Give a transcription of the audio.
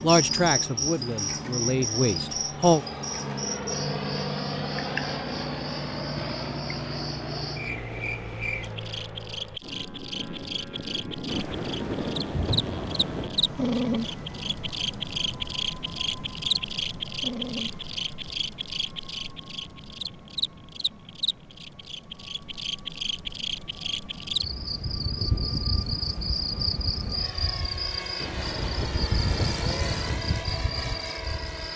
Large tracts of woodland were laid waste. Halt!